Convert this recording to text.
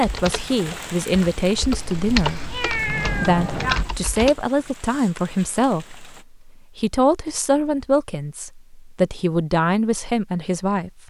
was he with invitations to dinner. Then, to save a little time for himself, he told his servant Wilkins that he would dine with him and his wife.